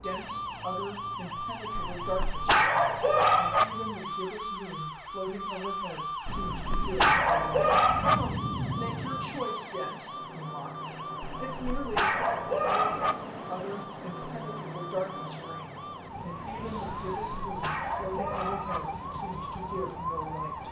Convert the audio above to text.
dense, utter, impenetrable darkness, and even the gibbous moon floating overhead seemed to feel it. Make your choice, Dent, he mocked. It's merely across this naked, utter, impenetrable darkness ring, and even the gibbous moon floating overhead seemed to give no light.